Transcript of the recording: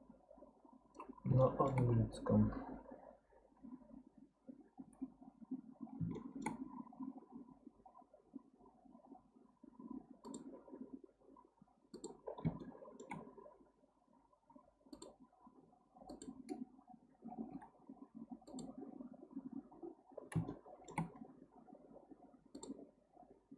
на английском.